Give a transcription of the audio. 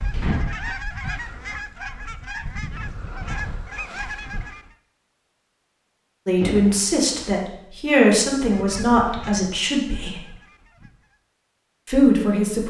To insist that here something was not as it should be. Food for his support.